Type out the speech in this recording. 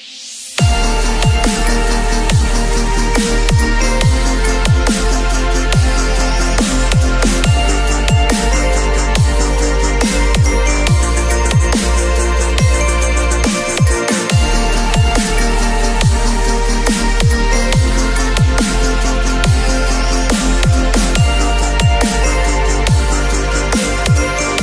(no speech)